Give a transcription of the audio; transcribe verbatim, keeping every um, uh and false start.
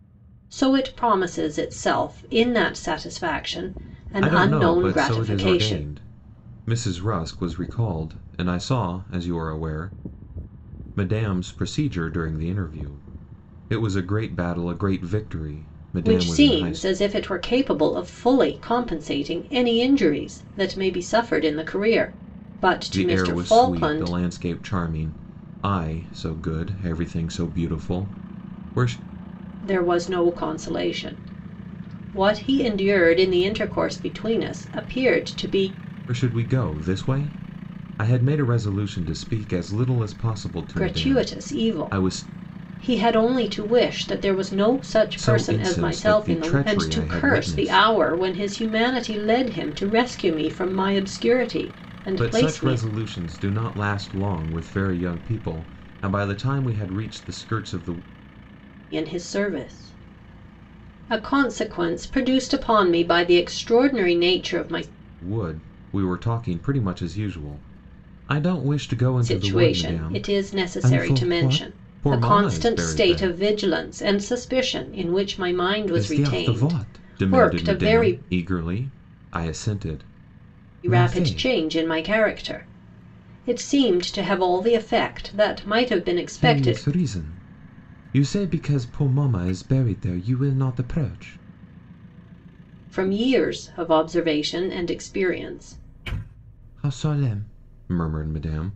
So it promises itself in that satisfaction an unknown know, but gratification. So Missus Rusk was recalled, and I saw, as you are aware, Madame's procedure during the interview. It was a great battle, a great victory. Madame Which was seems as if it were capable of fully compensating any injuries that may be suffered in the career. But to the Mister air was Falkland, sweet, the landscape charming, I so good, everything so beautiful. Where sh- there was no consolation. What he endured in the intercourse between us appeared to be... Where should we go? This way? I had made a resolution to speak as little as possible to gratuitous Madame. Evil. I was... He had only to wish that there was no such so person as myself in the and to curse the hour when his humanity led him to rescue me from my obscurity and but place such me... resolutions do not last long with very young people, and by the time we had reached the skirts of the... in his service. A consequence produced upon me by the extraordinary nature of my... wood. We were talking pretty much as usual. I don't wish to go into situation, the wood, Madame. It is necessary to mention. A constant state bad. Of vigilance and suspicion in which my mind was retained worked a very eagerly. I assented. Rapid change in my character. It seemed to have all the effect that might have been expected. Tell me reason. You say because poor mamma is buried there, you will not approach. From years of observation and experience. How solemn, murmured Madame.